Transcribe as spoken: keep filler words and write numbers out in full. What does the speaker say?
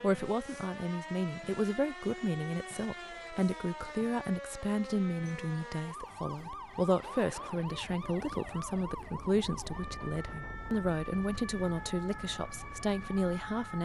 Or if it wasn't Aunt Emmy's meaning, it was a very good meaning in itself, and it grew clearer and expanded in meaning during the days that followed. Although at first Clorinda shrank a little from some of the conclusions to which it led her. On the road and went into one or two liquor shops, staying for nearly half an hour